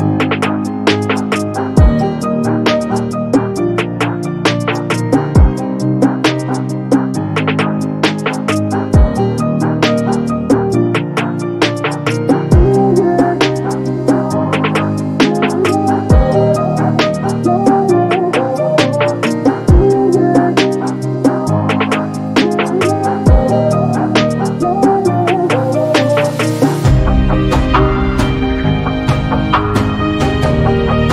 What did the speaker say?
(no speech)